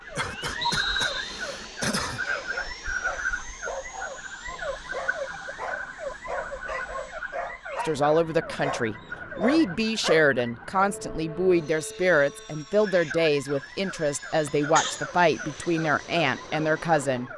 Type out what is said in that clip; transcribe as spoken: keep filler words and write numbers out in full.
All over the country. Reed B. Sheridan constantly buoyed their spirits and filled their days with interest as they watched the fight between their aunt and their cousin.